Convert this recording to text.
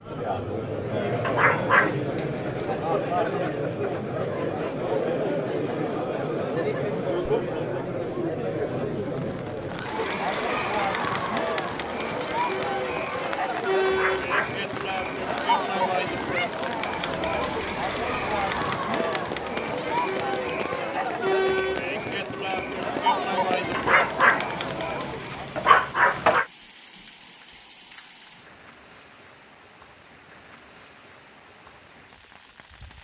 (no speech)